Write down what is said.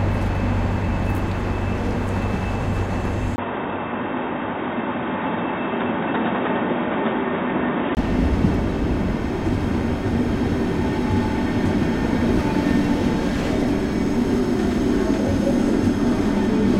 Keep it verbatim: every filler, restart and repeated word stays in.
(no speech)